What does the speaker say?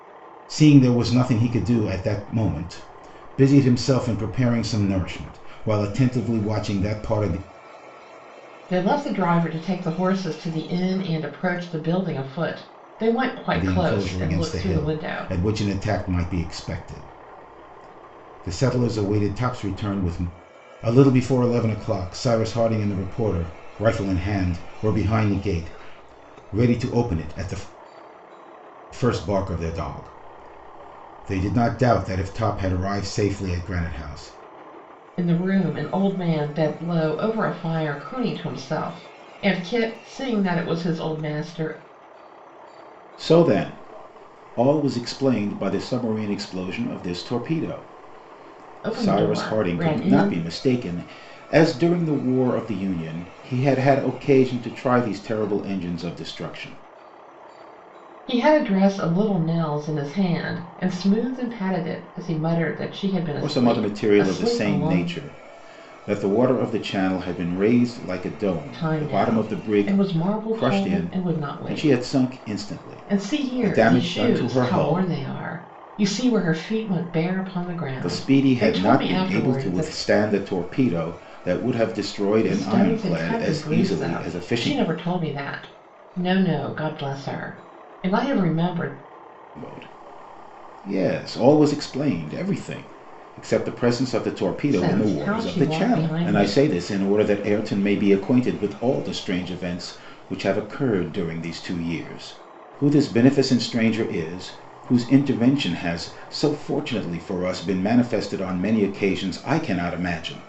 Seeing there was nothing he could do at that moment, busied himself in preparing some nourishment, while attentively watching that part of the... They left the driver to take the horses to the inn and approached the building afoot. They went quite close and looked through the window, at which an attack might be expected. The settlers awaited Top's return with... A little before 11 o'clock, Cyrus Harding and the reporter, rifle in hand, were behind the gate, ready to open it at the first bark of their dog. They did not doubt that if Top had arrived safely at Granite House. In the room, an old man bent low over a fire, crooning to himself, and Kit, seeing that it was his old master... So then, all was explained by the submarine explosion of this torpedo. Cyrus Harding could not be mistaken, as during the War of the Union, he had had occasion to try these terrible engines of destruction. He had a dress of little Nell's in his hand, and smoothed and patted it as he muttered that she had been asleep. Or some other material of the same nature, that the water of the channel had been raised like a dome, the bottom of the brig and was crushed in, and she had sunk instantly. And see here, the damage done to her hull. Worn they are. You see where her feet went bare upon the ground. The Speedy had not been able to withstand the torpedo that would have destroyed an ironclad as easily as a fishing... She never told me that. No, God bless her. And I have remembered... Yes, all was explained, everything, except the presence of the torpedo in the waters of the channel. And I say this in order that Ayrton may be acquainted with all the strange events which have occurred during these 2 years. Who this beneficent stranger is, whose intervention has, so fortunately for us, been manifested on many occasions, I cannot imagine.